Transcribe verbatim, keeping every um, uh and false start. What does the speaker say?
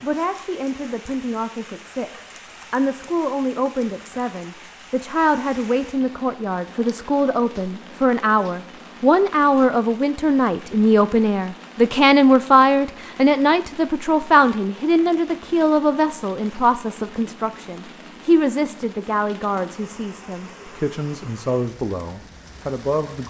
But as she entered the printing office at six, and the school only opened at seven, the child had to wait in the courtyard for the school to open for an hour, one hour of a winter night in the open air. The cannon were fired, and at night the patrol found him hidden under the keel of a vessel in process of construction. He resisted the galley guards who seized him. Kitchens and cellars below had above the